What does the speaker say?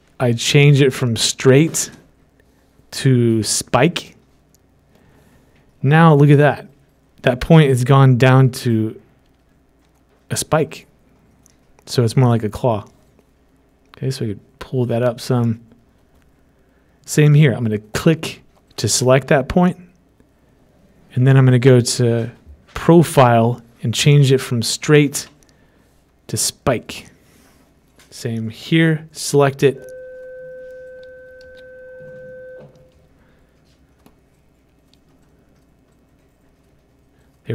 I change it from straight to spike. Now look at that. That point has gone down to a spike. So it's more like a claw. Okay, so I could pull that up some. Same here. I'm going to click to select that point. And then I'm going to go to profile and change it from straight to spike. Same here. Select it.